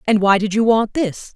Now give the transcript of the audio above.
And why did you want this?